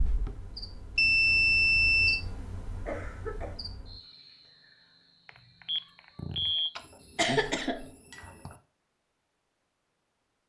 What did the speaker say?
(no speech)